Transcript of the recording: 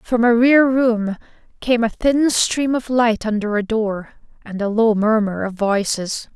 From a rear room came a thin stream of light under a door, and a low murmur of voices.